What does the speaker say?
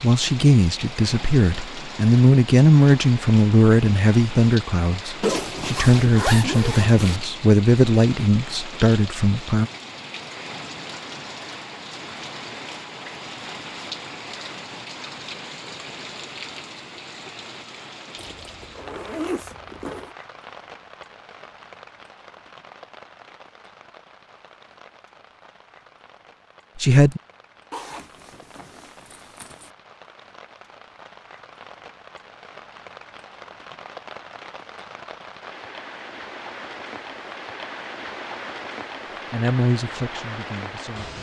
While she gazed, it disappeared, and the moon again emerging from the lurid and heavy thunderclouds, she turned her attention to the heavens, where the vivid lightnings darted from the cloud. She had and Emily's affliction began to soften.